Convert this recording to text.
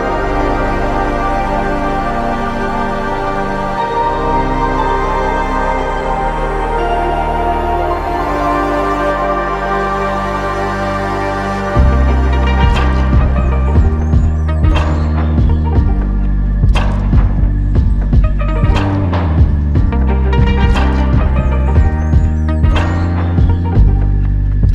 (no speech)